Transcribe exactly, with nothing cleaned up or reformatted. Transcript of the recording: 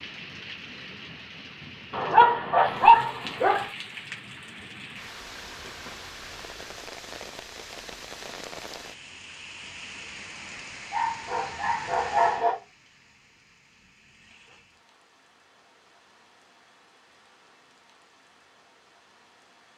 (no speech)